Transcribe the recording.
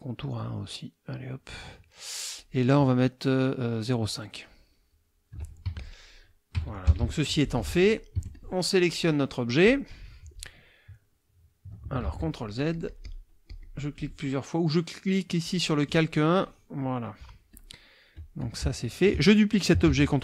contour 1 aussi. Allez hop. Et là on va mettre 0,5. Voilà, donc ceci étant fait, on sélectionne notre objet. Alors CTRL Z, je clique plusieurs fois, ou je clique ici sur le calque 1, voilà. Donc ça c'est fait. Je duplique cet objet, CTRL